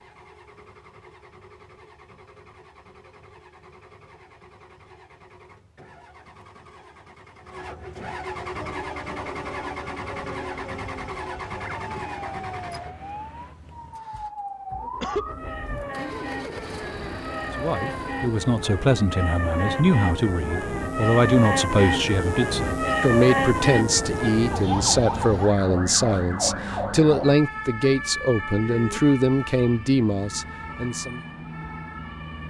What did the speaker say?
His wife, who was not so pleasant in her manners, knew how to read, although I do not suppose she ever did so. Or made pretence to eat, and sat for a while in silence, till at length the gates opened, and through them came Demas and some...